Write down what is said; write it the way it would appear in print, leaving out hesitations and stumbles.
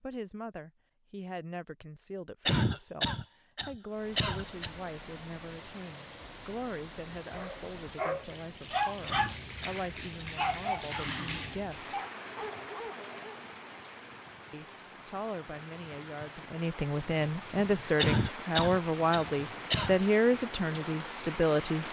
But his mother he had never concealed it from himself had glories to which his wife would never attain, glories that had unfolded against a life of horror, a life even more horrible than he had guessed, taller by many a yard than anything within, and asserting, however wildly, that here is eternity, stability,